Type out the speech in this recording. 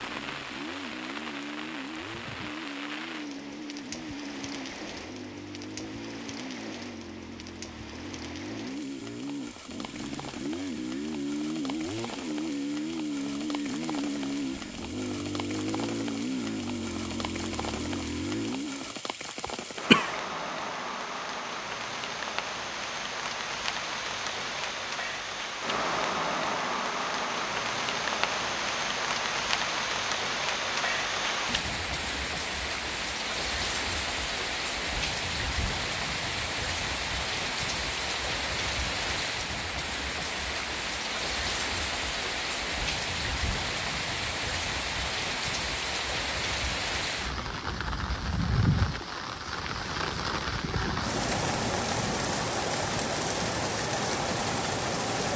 (no speech)